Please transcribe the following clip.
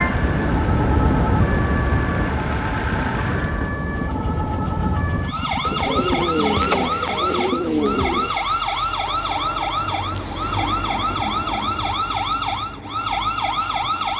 (no speech)